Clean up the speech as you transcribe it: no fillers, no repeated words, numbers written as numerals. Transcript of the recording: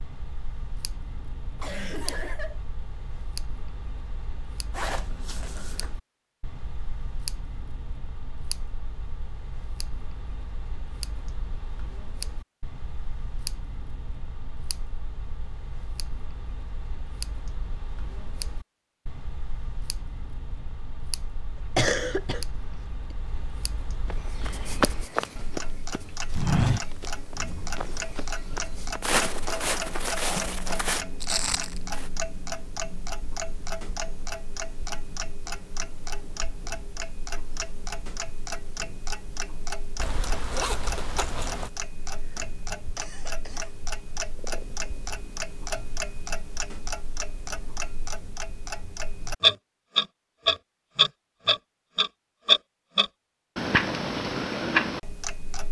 (no speech)